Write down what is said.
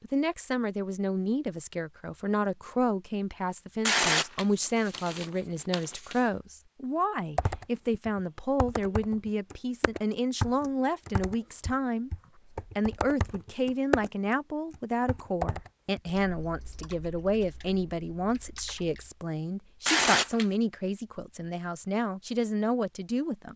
But the next summer there was no need of a scarecrow, for not a crow came past the fence post on which Santa Claus had written his notice to crows. Why, if they found the pole, there wouldn't be a piece an inch long left in a week's time, and the earth would cave in like an apple without a core. Aunt Hannah wants to give it away if anybody wants it, she explained. She's got so many crazy quilts in the house now she doesn't know what to do with them.